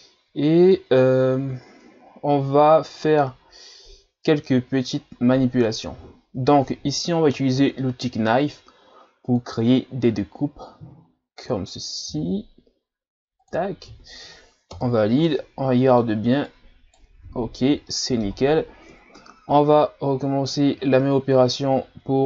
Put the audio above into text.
Et on va faire quelques petites manipulations. Donc ici on va utiliser l'outil Knife pour créer des découpes comme ceci. Tac, on valide, on regarde bien. Ok, c'est nickel. On va recommencer la même opération pour